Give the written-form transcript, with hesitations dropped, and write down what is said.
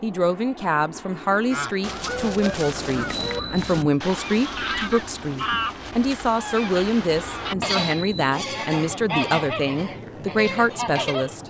He drove in cabs from Harley Street to Wimpole Street, and from Wimpole Street to Brook Street. And he saw Sir William this, and Sir Henry that, and Mr. the other thing, the great heart specialist.